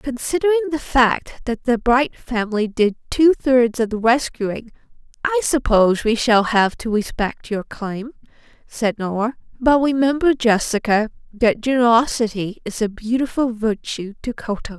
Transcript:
Considering the fact that the Bright family did 2/3 of the rescuing, I suppose we shall have to respect your claim, said Noah. But remember, Jessica, that generosity is a beautiful virtue to cultivate.